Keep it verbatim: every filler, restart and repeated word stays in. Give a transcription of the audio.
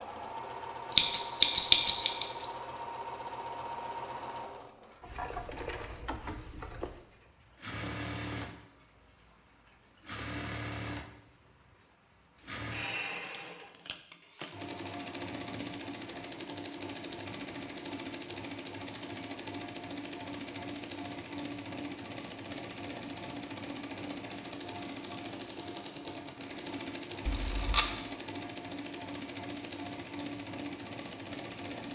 (no speech)